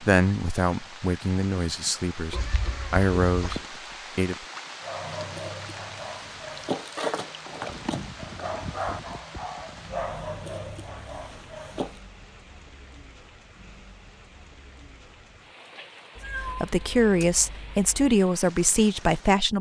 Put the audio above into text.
Then, without waking the noisy sleepers, I arose, ate a... of the curious, and studios are besieged by fashionable